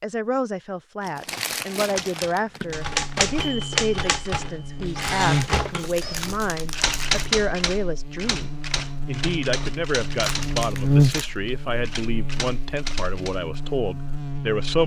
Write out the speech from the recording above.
As I rose, I fell flat, and what I did thereafter, I did in a state of existence whose act, in awakened mind, appear unrealized dream. Indeed, I could never have gotten to the bottom of this history if I had believed 1/10 part of what I was told. There was so